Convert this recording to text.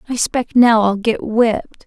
I 'spect now I'll get whipped.